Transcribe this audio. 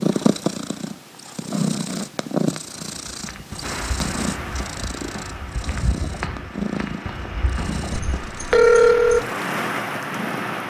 (no speech)